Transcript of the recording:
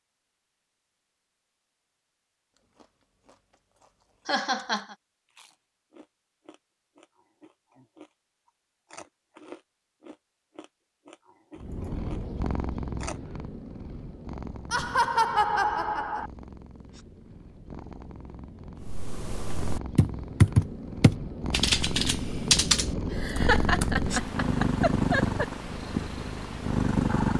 (no speech)